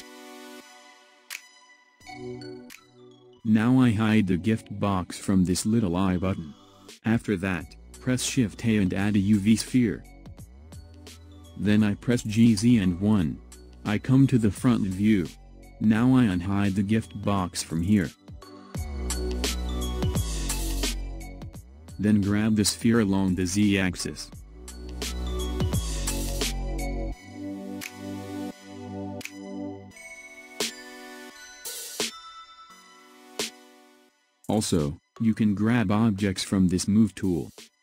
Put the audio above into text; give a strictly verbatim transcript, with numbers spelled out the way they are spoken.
Now I hide the gift box from this little eye button. After that, press Shift A and add a U V sphere. Then I press G Z and one. I come to the front view. Now I unhide the gift box from here. Then grab the sphere along the Z-axis. Also, you can grab objects from this move tool.